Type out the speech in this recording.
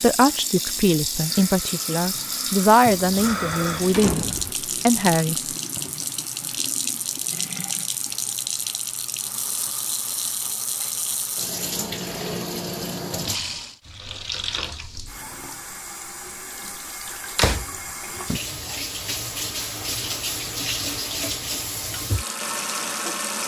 The Archduke Philip, in particular, desired an interview with him and Harry.